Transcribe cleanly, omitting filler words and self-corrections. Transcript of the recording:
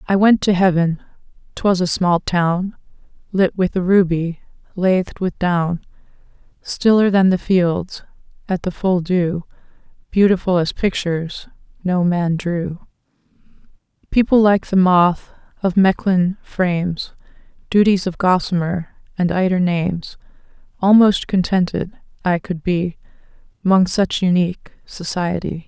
I went to heaven. 'Twas a small town, lit with a ruby, lathed with down, stiller than the fields, at the full dew, beautiful as pictures no man drew. People like the moth of Mechlin frames, duties of gossamer and eider names, almost contented I could be 'mong such unique society.